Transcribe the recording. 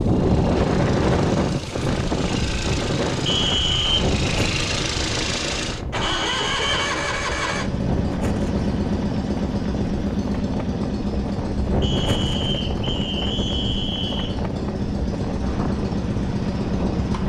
(no speech)